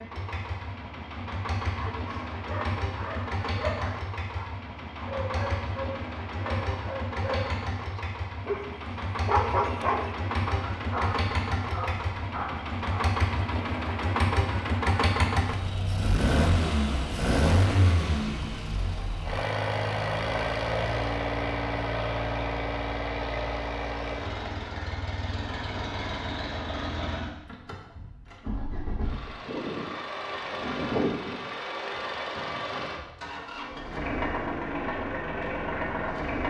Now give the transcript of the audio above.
(no speech)